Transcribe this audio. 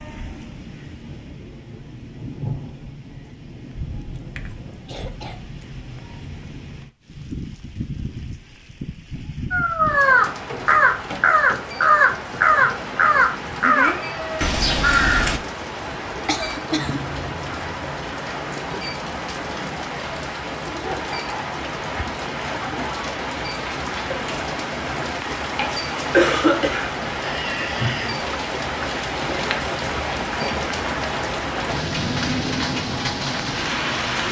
(no speech)